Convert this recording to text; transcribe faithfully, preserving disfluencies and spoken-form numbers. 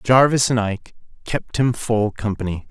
Jarvis and Ike kept him full company.